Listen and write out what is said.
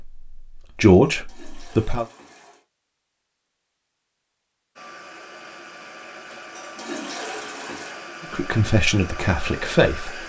George, the pub. Quick confession of the Catholic faith.